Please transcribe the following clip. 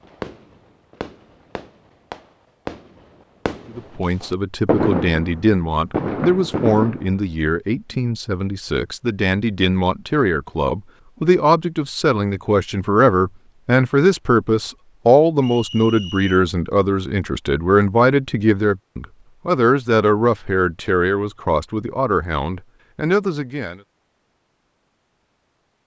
The points of a typical Dandy Dinmont, there was formed in the year 1876 the Dandy Dinmont Terrier Club, with the object of settling the question forever, and for this purpose all the most noted breeders and others interested were invited to give their others that a rough-haired terrier was crossed with the Otterhound, and others again